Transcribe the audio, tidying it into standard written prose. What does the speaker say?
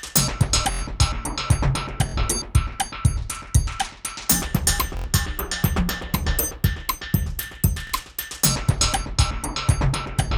(no speech)